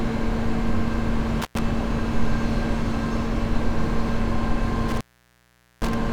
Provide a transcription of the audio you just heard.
(no speech)